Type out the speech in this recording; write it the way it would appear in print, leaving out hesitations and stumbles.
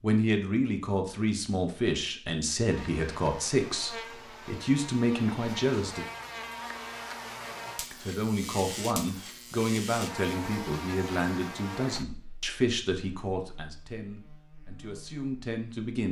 when he had really caught 3 small fish and said he had caught 6. It used to make him quite jealous that he had only caught 1, going about telling people he had landed 2 dozen fish that he caught as 10, and to assume 10 to begin